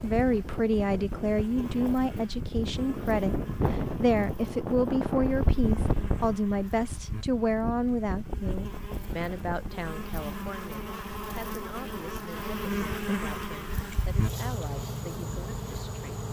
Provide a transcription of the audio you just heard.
Very pretty, I declare. You do my education credit. There, if it will be for your peace, I'll do my best to wear on without you. Man About Town, California, has an obvious magnificence about him that is allied to the eucalyptus tree.